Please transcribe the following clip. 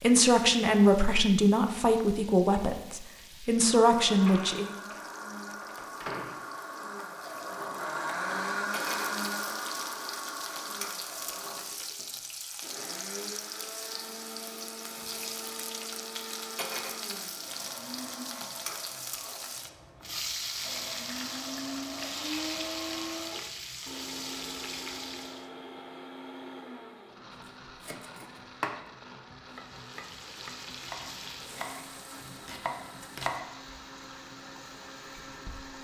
Insurrection and repression do not fight with equal weapons. Insurrection, which